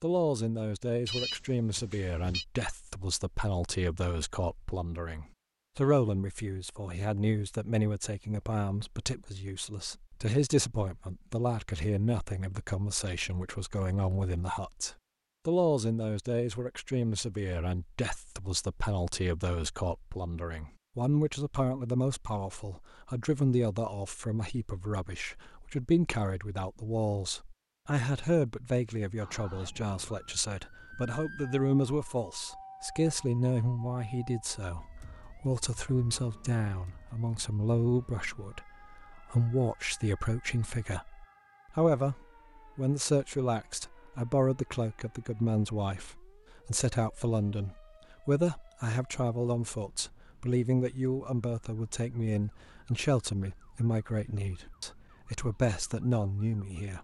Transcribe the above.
The laws in those days were extremely severe, and death was the penalty of those caught plundering. Sir Roland refused, for he had news that many were taking up arms, but it was useless. To his disappointment, the lad could hear nothing of the conversation which was going on within the hut. The laws in those days were extremely severe, and death was the penalty of those caught plundering. One, which was apparently the most powerful, had driven the other off from a heap of rubbish, which had been carried without the walls. "I had heard but vaguely of your troubles," Giles Fletcher said, "but hoped that the rumours were false." Scarcely knowing why he did so, Walter threw himself down among some low brushwood and watched the approaching figure. However, when the search relaxed, I borrowed the cloak of the good man's wife and set out for London, whither I have travelled on foot, believing that you and Bertha would take me in and shelter me in my great need. It were best that none knew me here.